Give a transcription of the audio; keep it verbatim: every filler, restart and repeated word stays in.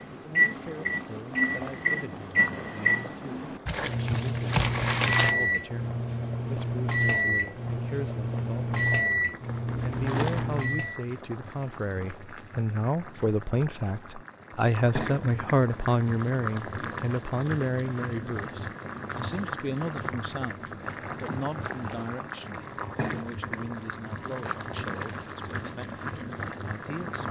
It's only fair to say that I've given him that name too. She lifted her out of the chair, whispers nasally and cares less about me. And beware how you say to the contrary. And now for the plain fact. I have set my heart upon your marrying, and upon your marrying Mary Bruce. There seems to be another from south, but not from the direction in which the wind is now blowing. So it's expected. Ideas.